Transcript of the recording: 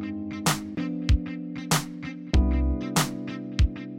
(no speech)